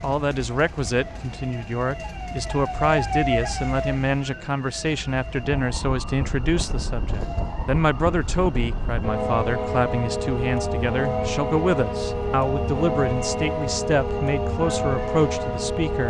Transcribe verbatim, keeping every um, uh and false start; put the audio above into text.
All that is requisite, continued Yorick, is to apprise Didius and let him manage a conversation after dinner so as to introduce the subject. Then my brother Toby, cried my father, clapping his two hands together, shall go with us. Now, with deliberate and stately step, he made closer approach to the speaker,